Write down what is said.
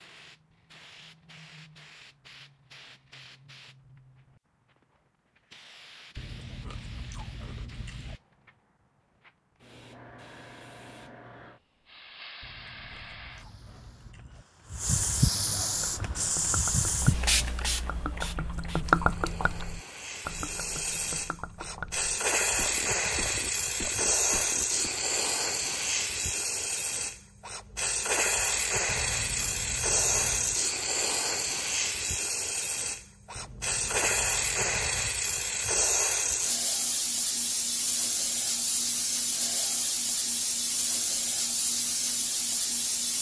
(no speech)